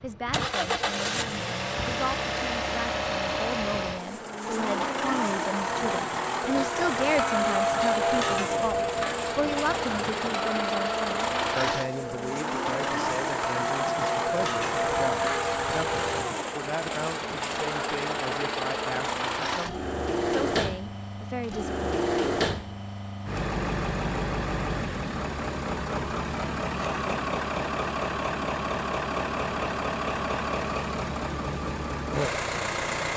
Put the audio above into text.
His bad friends removing him, resolved to turn his back upon the old nobleman who had formerly been his tutor, and who still dared sometimes to tell the Prince of his faults, for he loved him as if he had been his own son. D'Artagnan believed it right to say that vengeance is the pleasure of God. Nothing will that amount to the same thing as if I asked you for some?" So saying, the fairy disappeared.